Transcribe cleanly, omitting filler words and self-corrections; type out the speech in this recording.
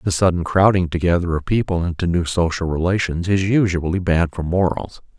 The sudden crowding together of people into new social relations is usually bad for morals.